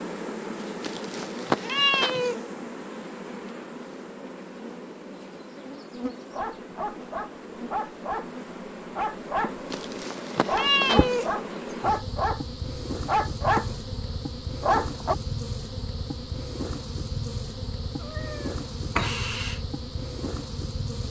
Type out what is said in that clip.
(no speech)